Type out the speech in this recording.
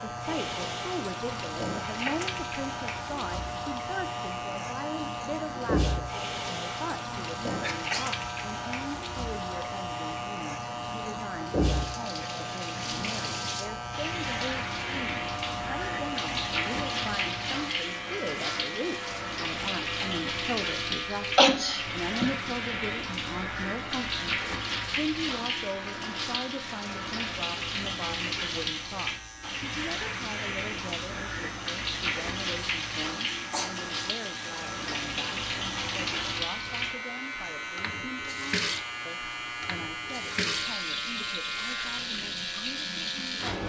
Okay, well, hi, ridiculous is a moment the princess thought she'd burst into a violent fit of laughter. She thought she would never leave off, and when the school year ended in June, she resigned to go home with the prince Mary. There stands an old tree. Cut it down, and you will find something good at the roots. Cried Aunt, and Matilda grew restless. Mamma Matilda did it, and Aunt no question. Pinky walked over and tried to find the pink rocks in the bottom of the wooden cross. Did you ever have a little brother or sister who ran away from home and was very glad to come back? Was it brought back again by a policeman, perhaps? When I said it, his tone would indicate that I thought it a most beautiful thing.